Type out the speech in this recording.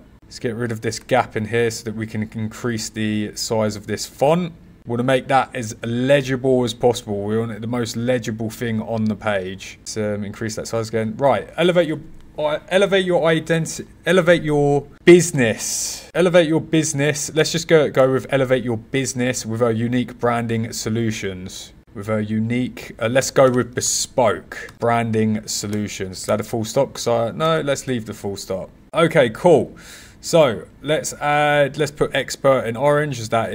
Let's get rid of this gap in here so that we can increase the size of this font. We want to make that as legible as possible. We want it the most legible thing on the page. Let's increase that size again. Right, elevate your identity, elevate your business. Elevate your business. Let's just go with elevate your business with our unique branding solutions. With our unique, let's go with bespoke branding solutions. Is that a full stop? No, let's leave the full stop. Okay, cool. So let's put expert in orange as that